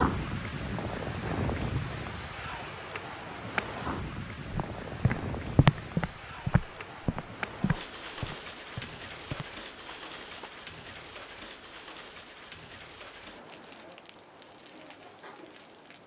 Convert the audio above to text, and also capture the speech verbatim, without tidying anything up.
(no speech)